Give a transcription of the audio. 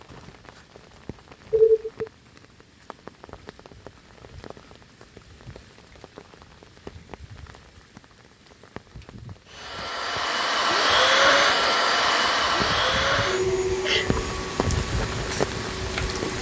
(no speech)